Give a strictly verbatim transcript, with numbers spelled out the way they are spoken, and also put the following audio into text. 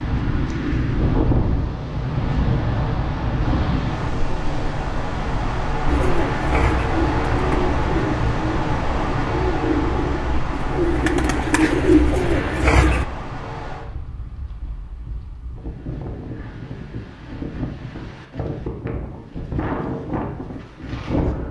(no speech)